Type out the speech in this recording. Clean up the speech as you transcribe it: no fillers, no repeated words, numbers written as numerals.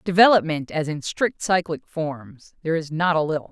Development as in strict cyclic forms, there is not a little.